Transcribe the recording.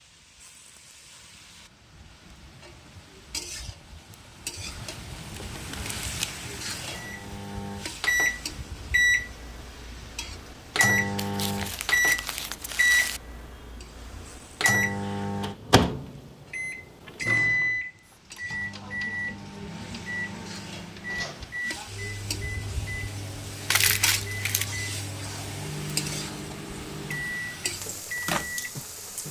(no speech)